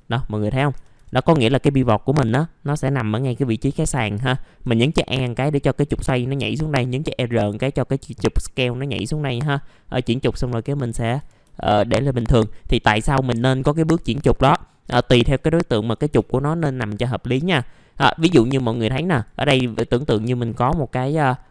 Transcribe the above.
Đó, mọi người thấy không? Đó có nghĩa là cái pivot của mình nó sẽ nằm ở ngay cái vị trí cái sàn ha. Mình nhấn cho E cái để cho cái trục xoay nó nhảy xuống đây, nhấn cho R cái cho cái trục scale nó nhảy xuống đây ha. Chuyển trục xong rồi cái mình sẽ để lên bình thường. Thì tại sao mình nên có cái bước chuyển trục đó? Tùy theo cái đối tượng mà cái trục của nó nên nằm cho hợp lý nha. Ví dụ như mọi người thấy nè, ở đây tưởng tượng như mình có một cái